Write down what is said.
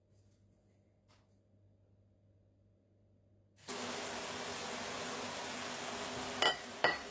(no speech)